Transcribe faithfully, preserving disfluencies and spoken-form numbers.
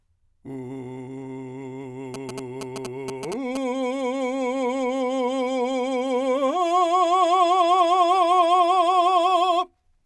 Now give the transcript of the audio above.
(no speech)